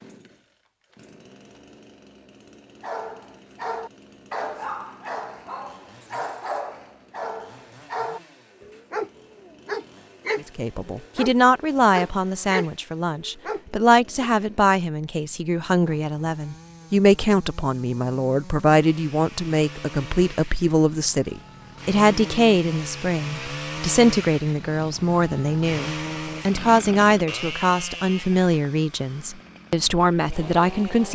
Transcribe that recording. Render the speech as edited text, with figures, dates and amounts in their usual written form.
Capable. He did not rely upon the sandwich for lunch, but liked to have it by him in case he grew hungry at 11. You may count upon me, my lord, provided you want to make a complete upheaval of the city. It had decayed in the spring, disintegrating the girls more than they knew, and causing either to accost unfamiliar regions. It's to our method that I can conceive